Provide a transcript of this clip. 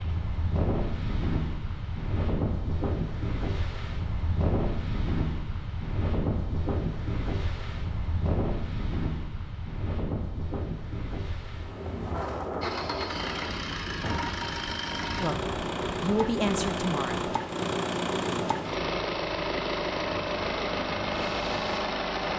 Look, you will be answered tomorrow.